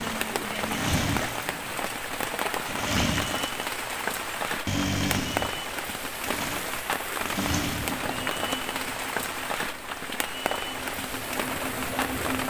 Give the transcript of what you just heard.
(no speech)